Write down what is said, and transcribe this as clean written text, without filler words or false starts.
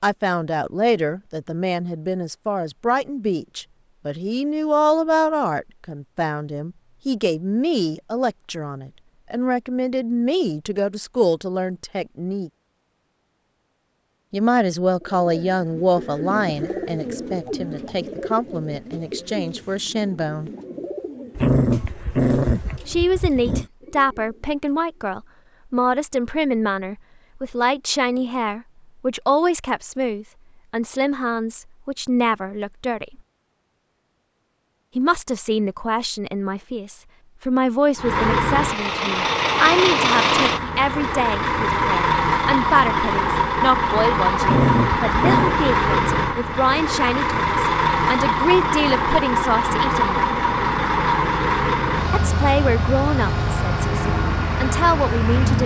I found out later that the man had been as far as Brighton Beach, but he knew all about art, confound him. He gave me a lecture on it, and recommended me to go to school to learn technique." You might as well call a young wolf a lion and expect him to take the compliment in exchange for a shin bone. She was a neat, dapper, pink and white girl, modest and prim in manner, with light shiny hair, which always kept smooth, and slim hands, which never looked dirty. He must have seen the question in my face, for my voice was inaccessible to me. "I mean to have took every day," he declared, "and batter puddings, not boiled ones, but little baked ones with brown shiny tops, and a great deal of pudding sauce to eat in them." "Let's play we're grown up," said Susie, "and tell what we mean to do.